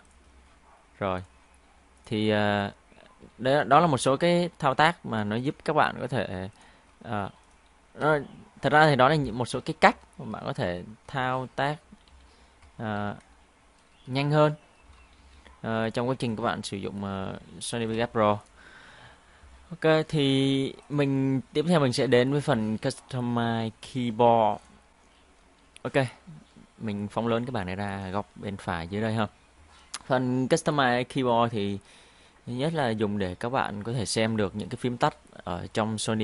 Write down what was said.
Rồi. Thì đó là một số cái thao tác mà nó giúp các bạn có thể thật ra thì đó là một số cái cách mà bạn có thể thao tác nhanh hơn trong quá trình các bạn sử dụng Sony Vegas Pro. Ok, thì tiếp theo mình sẽ đến với phần Customize Keyboard. Ok, mình phóng lớn cái bảng này ra góc bên phải dưới đây ha. Phần Customize Keyboard thì thứ nhất là dùng để các bạn có thể xem được những cái phím tắt ở trong Sony